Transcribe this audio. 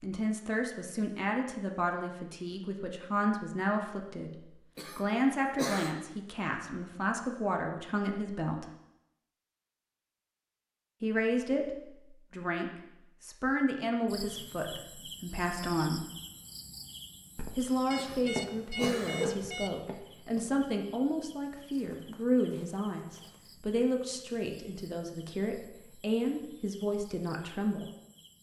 Intense thirst was soon added to the bodily fatigue with which Hans was now afflicted. Glance after glance he cast on the flask of water which hung at his belt. He raised it, drank, spurned the animal with his foot, and passed on. His large face grew paler as he spoke, and something almost like fear grew in his eyes, but they looked straight into those of the curate, and his voice did not tremble.